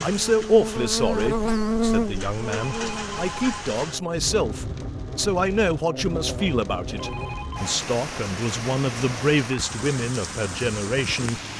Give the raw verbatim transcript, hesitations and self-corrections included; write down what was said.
"I'm so awfully sorry," said the young man. "I keep dogs myself, so I know what you must feel about it." And Stork was one of the bravest women of her generation,